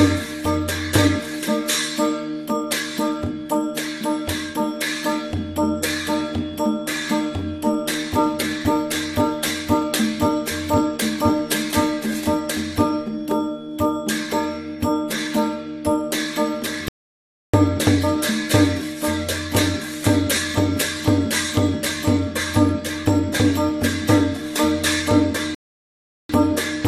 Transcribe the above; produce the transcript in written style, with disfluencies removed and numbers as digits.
(no speech)